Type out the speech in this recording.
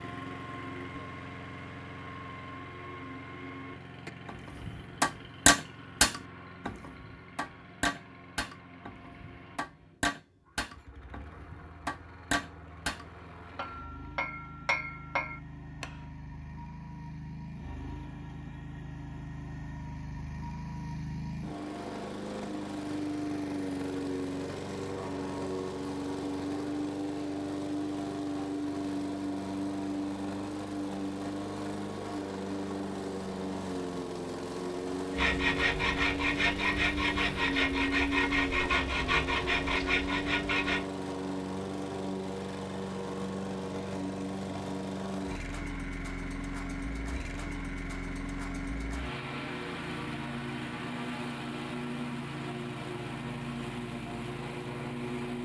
(no speech)